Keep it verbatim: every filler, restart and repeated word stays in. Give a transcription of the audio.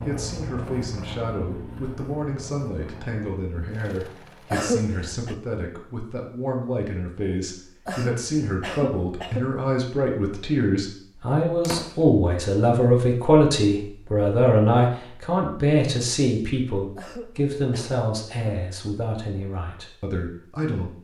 He had seen her face in shadow, with the morning sunlight tangled in her hair. He had seen her sympathetic, with that warm light in her face. He had seen her troubled, and her eyes bright with tears. I was always a lover of equality, brother, and I can't bear to see people give themselves airs without any right. Mother, I don't